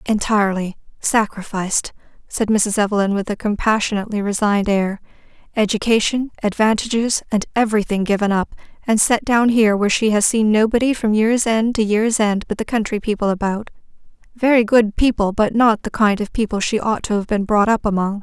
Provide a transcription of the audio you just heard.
"Entirely. Sacrificed," said Mrs. Evelyn with a compassionately resigned air. "Education, advantages, and everything given up, and set down here where she has seen nobody from year's end to year's end but the country people about. Very good people, but not the kind of people she ought to have been brought up among.